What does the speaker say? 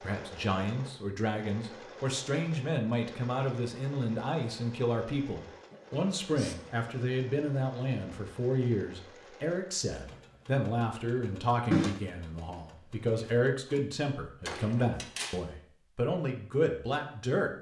Perhaps giants or dragons or strange men might come out of this inland ice and kill our people. One spring, after they had been in that land for 4 years, Eric said. Then laughter and talking began in the hall, because Eric's good temper had come back. Boy, but only good black dirt.